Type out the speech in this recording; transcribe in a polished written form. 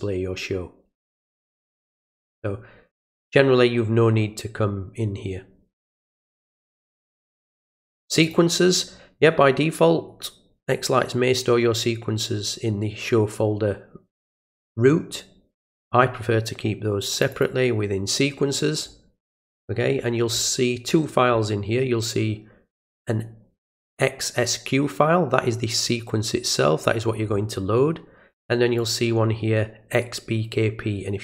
display your show. So generally you've no need to come in here. Sequences, yeah, by default Xlights may store your sequences in the show folder root. I prefer to keep those separately within sequences. Okay, and you'll see two files in here. You'll see an XSQ file, that is the sequence itself, that is what you're going to load. And then you'll see one here, XBKP, and if